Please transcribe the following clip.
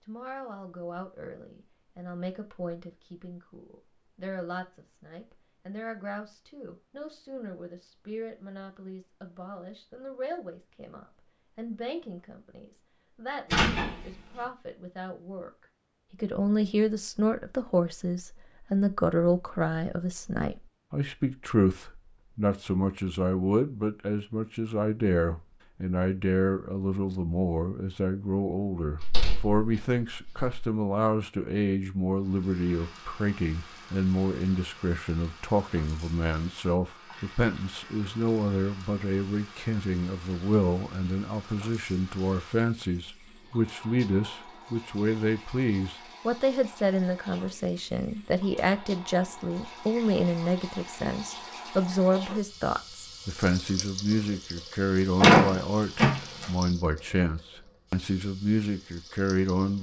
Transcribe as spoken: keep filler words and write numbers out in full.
Tomorrow I'll go out early, and I'll make a point of keeping cool. There are lots of snipe, and there are grouse too. No sooner were the spirit monopolies abolished than the railways came up, and banking companies. That, too, is profit without work." He could only hear the snort of the horses and the guttural cry of a snipe. "I speak truth, not so much as I would, but as much as I dare, and I dare a little the more as I grow older. For methinks custom allows to age more liberty of prating and more indiscretion of talking of a man's self. Repentance is no other but a recanting of the will and an opposition to our fancies, which lead us which way they please." What they had said in the conversation, that he acted justly only in a negative sense, absorbed his thoughts. "The fancies of music are carried on by art, mine by chance. Fancies of music are carried on